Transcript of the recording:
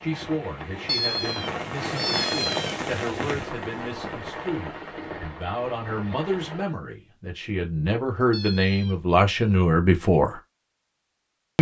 She swore that she had been misunderstood, that her words had been misconstrued, and vowed on her mother's memory that she had never heard the name of Lacheneur before.